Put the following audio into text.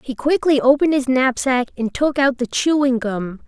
He quickly opened his knapsack and took out the chewing gum.